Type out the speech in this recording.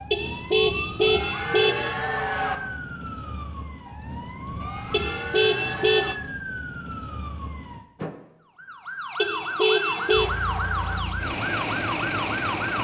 (no speech)